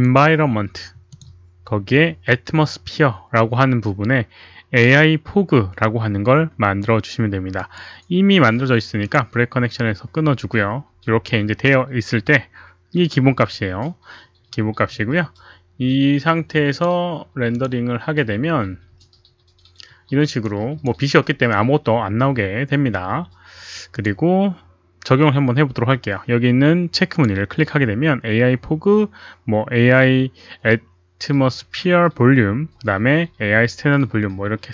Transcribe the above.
environment, 거기에 atmosphere라고 하는 부분에 AI fog라고 하는 걸 만들어 주시면 됩니다. 이미 만들어져 있으니까 브레이크 커넥션에서 끊어주고요. 이렇게 이제 되어 있을 때 이 기본값이에요. 기본값이고요. 이 상태에서 렌더링을 하게 되면 이런 식으로 뭐 빛이 없기 때문에 아무것도 안 나오게 됩니다. 그리고 적용을 한번 해보도록 할게요. 여기 있는 체크 무늬를 클릭하게 되면 AI fog, 뭐 AI atmosphere volume, 그 다음에 AI standard volume 뭐 이렇게